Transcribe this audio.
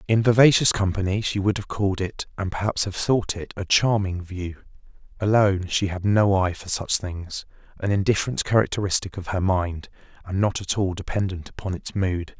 In vivacious company she would have called it, and perhaps have thought it, a charming view. Alone she had no eye for such things, an indifference characteristic of her mind, and not at all dependent upon its mood.